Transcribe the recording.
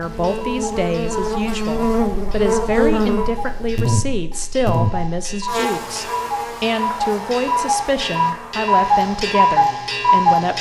both these days as usual, but is very indifferently received still by Mrs. Jewkes, and to avoid suspicion I left them together, and went up